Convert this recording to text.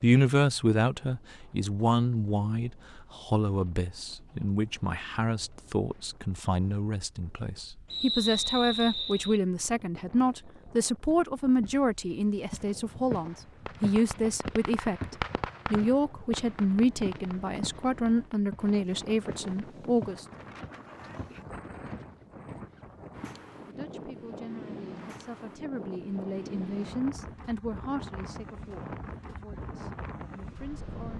The universe without her is one wide, hollow abyss in which my harassed thoughts can find no resting place. He possessed, however, which Willem II had not, the support of a majority in the Estates of Holland. He used this with effect. New York, which had been retaken by a squadron under Cornelis Evertsen, August. Dutch people generally had suffered terribly in the late invasions and were heartily sick of war. Before this, the Prince of Orange